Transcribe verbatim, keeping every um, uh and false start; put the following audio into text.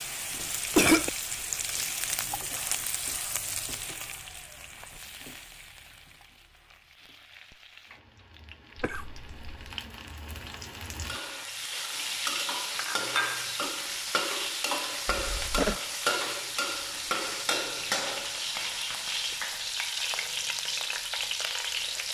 (no speech)